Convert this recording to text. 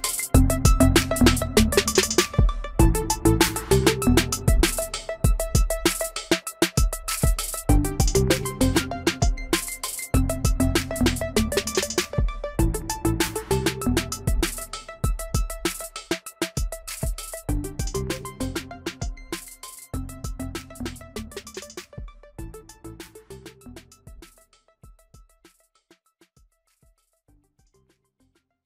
(no speech)